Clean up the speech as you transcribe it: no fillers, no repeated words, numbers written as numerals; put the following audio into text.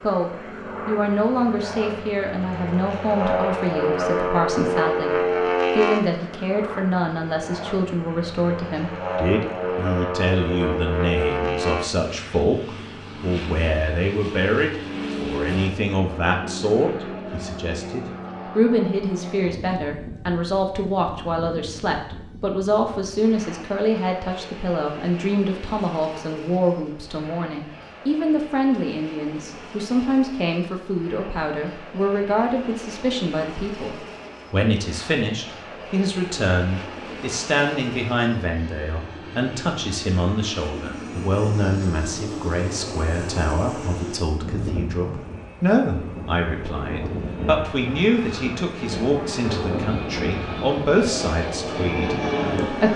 Go. You are no longer safe here, and I have no home to offer you, said the parson sadly, feeling that he cared for none unless his children were restored to him. Did he tell you the names of such folk, or where they were buried, or anything of that sort? He suggested. Reuben hid his fears better, and resolved to watch while others slept, but was off as soon as his curly head touched the pillow, and dreamed of tomahawks and war whoops till morning. Even the friendly Indians, who sometimes came for food or powder, were regarded with suspicion by the people. When it is finished, he has returned, is standing behind Vendale, and touches him on the shoulder, the well-known massive grey square tower of its old cathedral. No, I replied, but we knew that he took his walks into the country on both sides Tweed.